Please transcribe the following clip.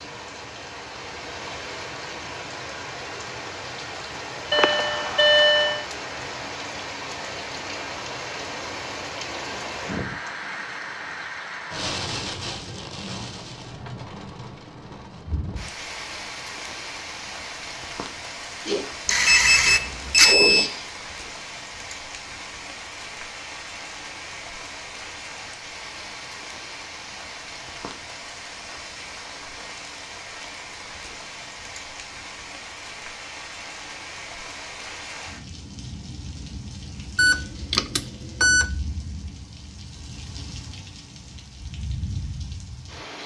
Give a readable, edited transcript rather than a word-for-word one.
(no speech)